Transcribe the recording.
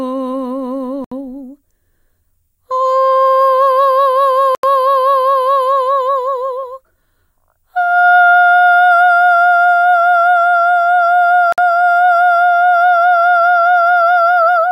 (no speech)